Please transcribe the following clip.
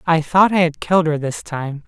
I thought I had killed her this time.